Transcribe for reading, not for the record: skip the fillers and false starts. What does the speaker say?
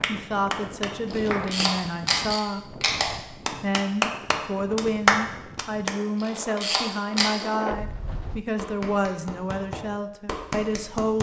He thought that such a building then I saw, and for the wind I drew myself behind my guide, because there was no other shelter. Right as